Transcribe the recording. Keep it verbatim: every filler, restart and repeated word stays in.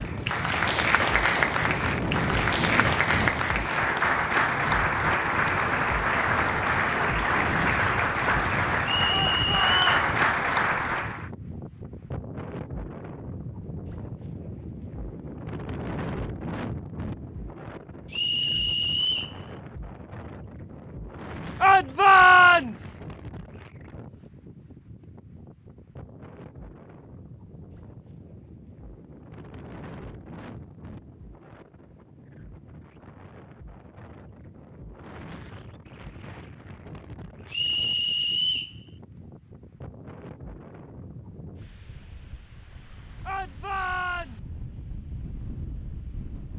Advance! Advance!